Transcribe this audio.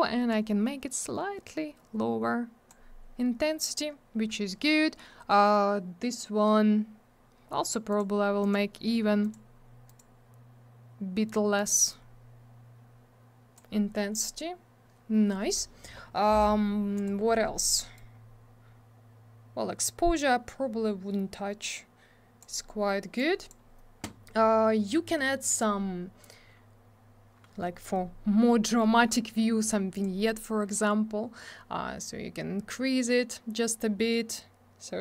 and I can make it slightly lower intensity, which is good. This one also probably I will make even a bit less intensity. Nice. What else? Well, exposure I probably wouldn't touch. It's quite good. You can add some, like for more dramatic view, some vignette, for example. So you can increase it just a bit.